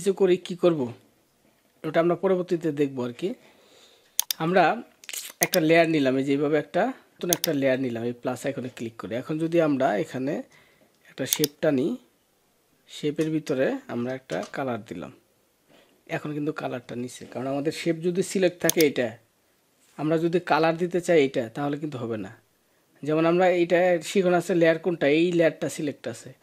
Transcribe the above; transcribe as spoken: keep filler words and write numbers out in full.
কিছু করে কি করব ওটা আমরা পরবর্তীতে দেখব আর কি। আমরা একটা লেয়ার নিলাম, এই যেভাবে একটা নতুন একটা লেয়ার নিলাম, এই প্লাস আইকনে ক্লিক করে। এখন যদি আমরা এখানে একটা শেপটা নিই, শেপের ভিতরে আমরা একটা কালার দিলাম। এখন কিন্তু কালারটা নিচে, কারণ আমাদের শেপ যদি সিলেক্ট থাকে এটা, আমরা যদি কালার দিতে চাই এটা, তাহলে কিন্তু হবে না। যেমন আমরা এইটা শিখন আছে লেয়ার কোনটা, এই লেয়ারটা সিলেক্ট আছে,